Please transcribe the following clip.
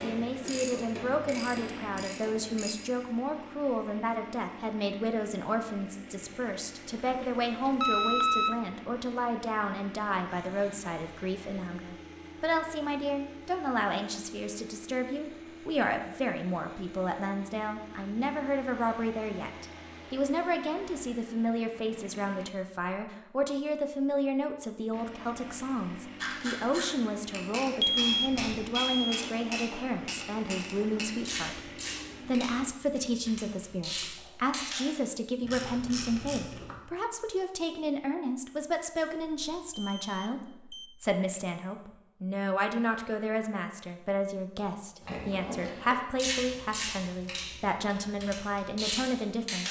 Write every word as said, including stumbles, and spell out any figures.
The emaciated and broken-hearted crowd of those whom a stroke more cruel than that of death had made widows and orphans dispersed, to beg their way home to a wasted land, or to lie down and die by the roadside of grief and hunger. But Elsie, my dear, don't allow anxious fears to disturb you. We are a very moral people at Lansdale. I never heard of a robbery there yet. He was never again to see the familiar faces round the turf fire, or to hear the familiar notes of the old Celtic songs. The ocean was to roll between him and the dwelling of his grey-headed parents and his blooming sweetheart. Then ask for the teachings of the Spirit. Ask Jesus to give you repentance and faith. Perhaps what you have taken in earnest was but spoken in jest, my child, said Miss Stanhope. No, I do not go there as master, but as your guest, he answered, half playfully, half tenderly. That gentleman replied in a tone of indifference,